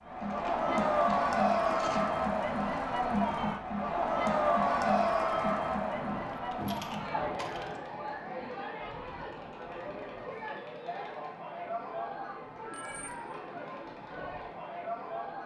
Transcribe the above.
(no speech)